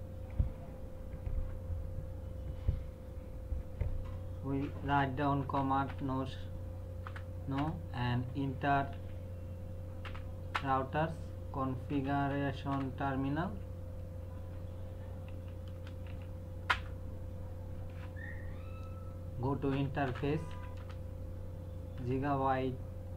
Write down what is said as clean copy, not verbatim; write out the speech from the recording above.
We write down command no and enter routers configuration terminal. Go to interface, gigabyte